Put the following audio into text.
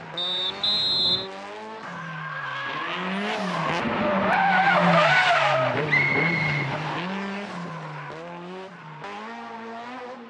(no speech)